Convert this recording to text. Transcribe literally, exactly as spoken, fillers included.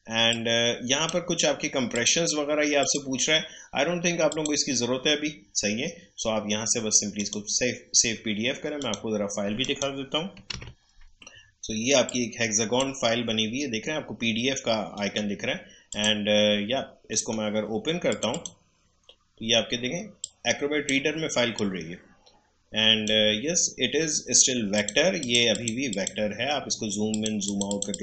And uh, यहाँ पर कुछ आपके कंप्रेशंस वगैरह ये आपसे पूछ रहा है. आई डोंट थिंक आप लोगों को इसकी ज़रूरत है अभी. सही है. सो so, आप यहाँ से बस सिंपली इसको सेव सेव पीडीएफ करें. मैं आपको ज़रा फाइल भी दिखा देता हूँ. सो so, ये आपकी एक हेक्सागोन फाइल बनी हुई है. देख रहे हैं आपको पीडीएफ का आइकन दिख रहा है. एंड uh, या इसको मैं अगर ओपन करता हूँ तो ये आपके देखें एक्रोबैट रीडर में फाइल खुल रही है. And yes it is still vector. ये अभी भी वेक्टर है. आप इसको जूम इन जूम आउट करके